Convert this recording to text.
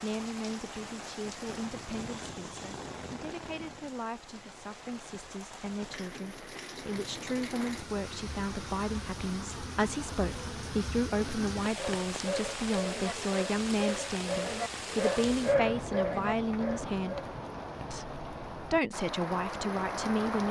Nan remains a busy, cheerful, independent spinster who dedicated her life to her suffering sisters and their children, in which true woman's work she found abiding happiness. As he spoke, he threw open the wide doors, and just beyond they saw a young man standing, with a beaming face and a violin in his hand. "Don't set your wife to write to me when